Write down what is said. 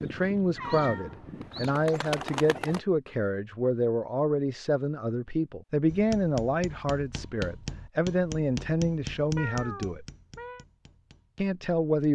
The train was crowded, and I had to get into a carriage where there were already 7 other people. They began in a light-hearted spirit, evidently intending to show me how to do it. Can't tell whether